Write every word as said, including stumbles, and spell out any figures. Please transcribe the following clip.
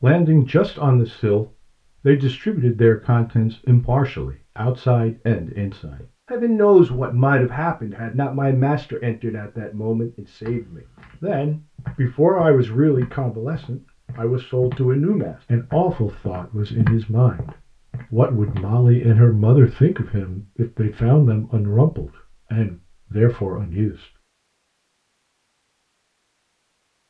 Landing just on the sill, they distributed their contents impartially, outside and inside. Heaven knows what might have happened had not my master entered at that moment and saved me. Then, before I was really convalescent, I was sold to a new master. An awful thought was in his mind. What would Molly and her mother think of him if they found them unrumpled, and therefore unused?